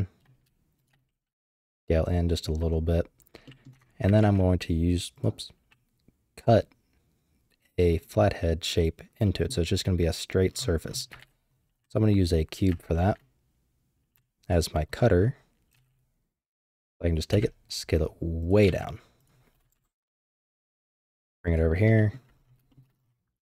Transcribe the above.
scale in just a little bit. And then I'm going to use, cut a flathead shape into it. So it's just going to be a straight surface. So I'm going to use a cube for that as my cutter. I can just take it, scale it way down. Bring it over here.